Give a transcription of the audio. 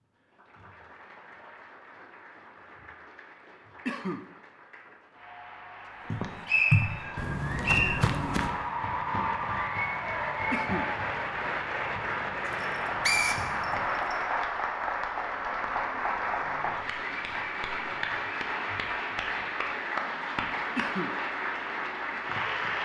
(no speech)